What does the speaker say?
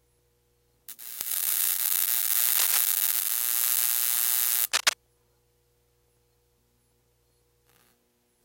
(no speech)